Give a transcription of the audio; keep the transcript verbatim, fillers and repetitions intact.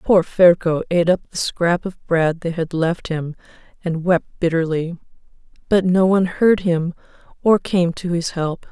Poor Ferko ate up the scrap of bread they had left him and wept bitterly. But no one heard him or came to his help.